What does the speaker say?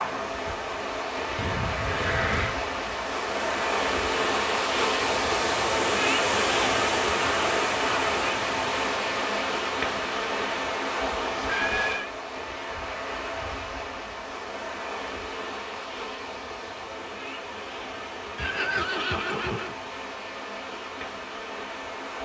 (no speech)